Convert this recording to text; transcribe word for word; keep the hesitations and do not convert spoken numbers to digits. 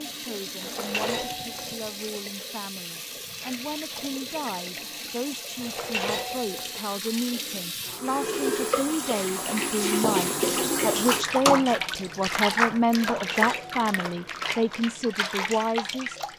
chosen from one particular ruling family, and when a king died, those chiefs who had votes held a meeting lasting for three days and three nights, at which they elected whatever member of that family they considered the wisest,